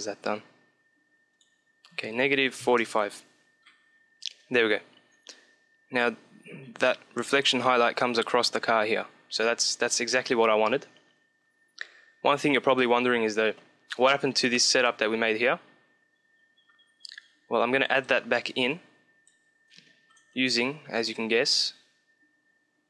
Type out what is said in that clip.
Is that done? Okay, negative 45. There we go. Now that reflection highlight comes across the car here. So that's exactly what I wanted. One thing you're probably wondering is though, what happened to this setup that we made here? Well, I'm going to add that back in using, as you can guess,